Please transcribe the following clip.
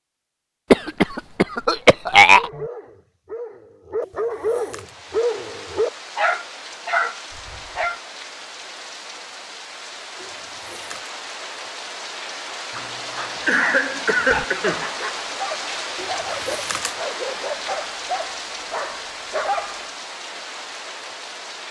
(no speech)